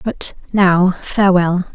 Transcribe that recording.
But now, farewell.